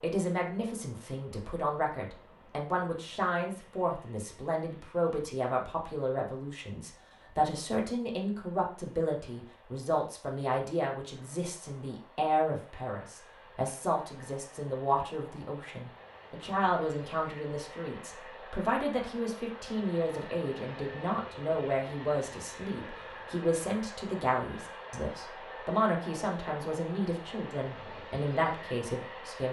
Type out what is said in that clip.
It is a magnificent thing to put on record, and one which shines forth in the splendid probity of our popular revolutions, that a certain incorruptibility results from the idea which exists in the air of Paris, as salt exists in the water of the ocean. A child was encountered in the streets, provided that he was 15 years of age and did not know where he was to sleep. He was sent to the galleys. The monarchy sometimes was in need of children, and in that case it